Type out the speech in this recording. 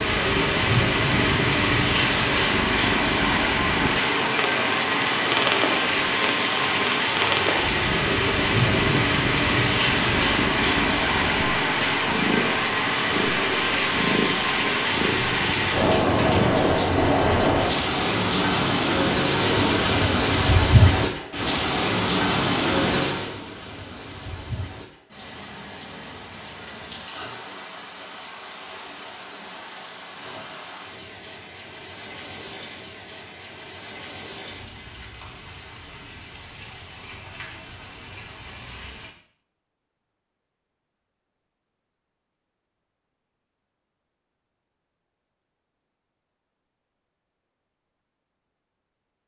(no speech)